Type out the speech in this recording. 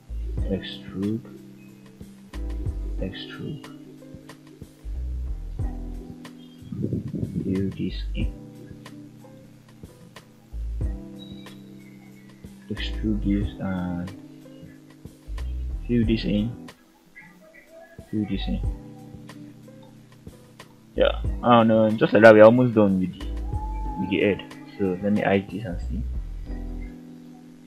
extrude, here this ink, extrude this and fill this in. Yeah, and just like that, we're almost done with the head. So let me hide this and see.